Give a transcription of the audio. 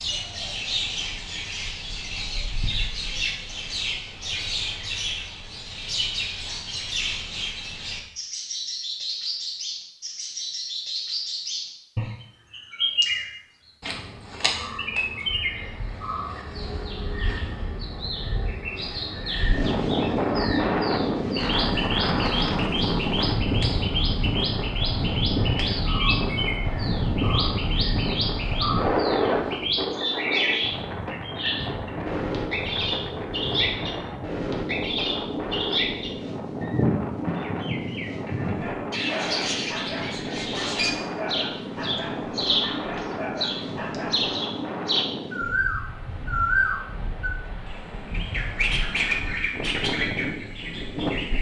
(no speech)